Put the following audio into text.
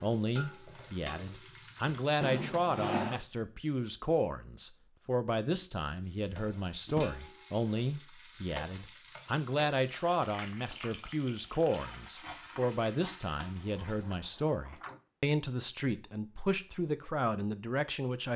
Only," he added, "I'm glad I trod on Master Pugh's corns." For by this time he had heard my story. "Only," he added, "I'm glad I trod on Master Pugh's corns." For by this time he had heard my story. Into the street and pushed through the crowd in the direction which I